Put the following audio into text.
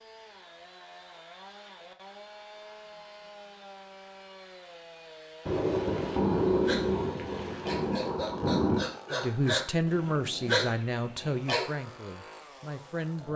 Into whose tender mercies I now tell you frankly, my friend